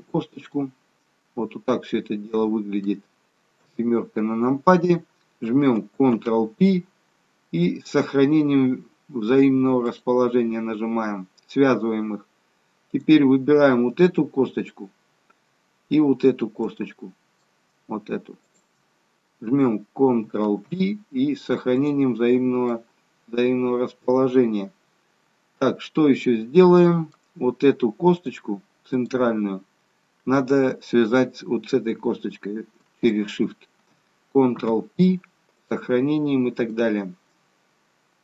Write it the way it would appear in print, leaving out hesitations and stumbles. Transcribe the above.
косточку. Вот так все это дело выглядит. Семерка на нампаде. Жмем Ctrl-P и сохранением взаимного расположения нажимаем. Связываем их. Теперь выбираем вот эту косточку и вот эту косточку. Вот эту. Жмем Ctrl-P и сохранением взаимного расположения. Так, что еще сделаем? Вот эту косточку центральную надо связать вот с этой косточкой через Shift. Ctrl-P, сохранением и так далее.